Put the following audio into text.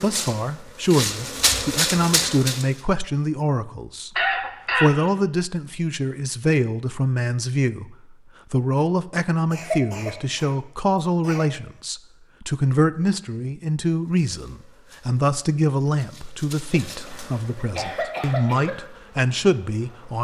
Thus far, surely, the economic student may question the oracles. For though the distant future is veiled from man's view, the role of economic theory is to show causal relations, to convert mystery into reason, and thus to give a lamp to the feet of the present. It might and should be on